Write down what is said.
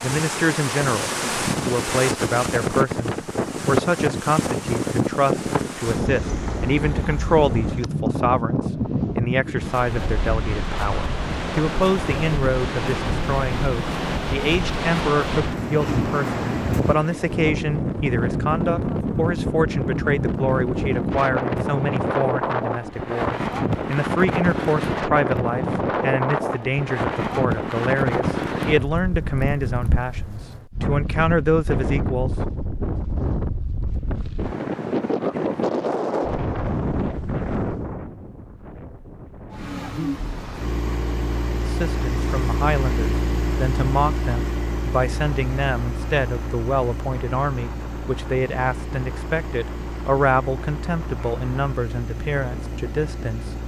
The ministers and generals who were placed about their persons were such as Constantine could trust to assist and even to control these youthful sovereigns in the exercise of their delegated power. To oppose the inroads of this destroying host, the aged emperor took the field in person, but on this occasion either his conduct or his fortune betrayed the glory which he had acquired in so many foreign and domestic wars. In the free intercourse of private life, and amidst the dangers of the court of Galerius, he had learned to command his own passions, to encounter those of his equals, assistance from the Highlanders than to mock them by sending them instead of the well-appointed army which they had asked and expected, a rabble contemptible in numbers and appearance, to distance,